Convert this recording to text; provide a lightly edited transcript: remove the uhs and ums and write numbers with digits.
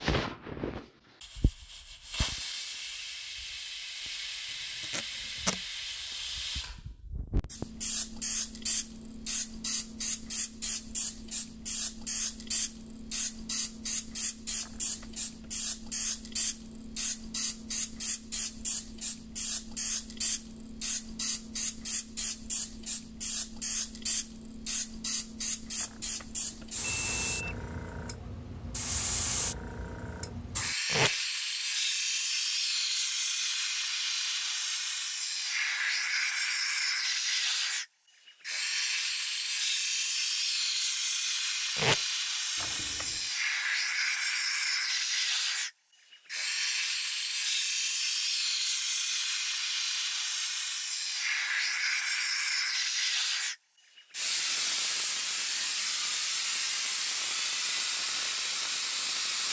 (no speech)